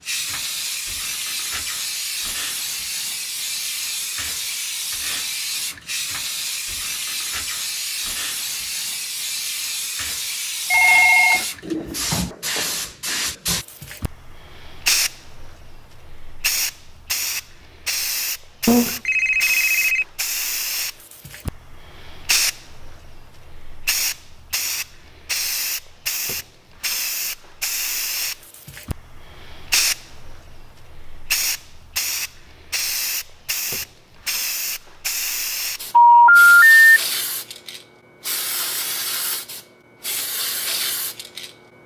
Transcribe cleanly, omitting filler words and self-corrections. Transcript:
(no speech)